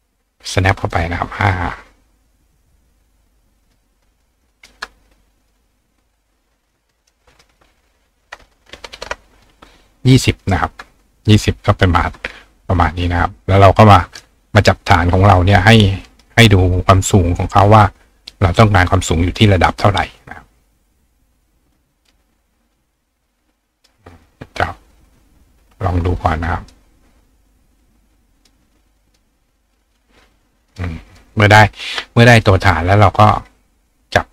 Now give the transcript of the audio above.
snap เข้าไปนะครับ20นะครับ20ก็เป็นประมาณนี้นะครับแล้วเราก็มาจับฐานของเราเนี่ยให้ดูความสูงของเขาว่าเราต้องการความสูงอยู่ที่ระดับเท่าไหร่นะครับจะลองดูก่อนนะครับเมื่อได้ตัวฐานแล้วเราก็จับ